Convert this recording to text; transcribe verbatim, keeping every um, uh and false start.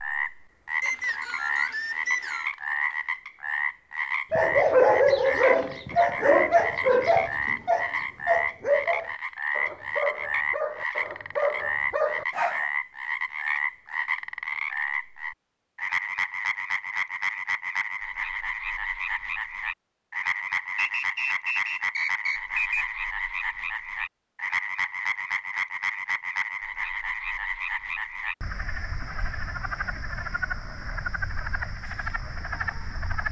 (no speech)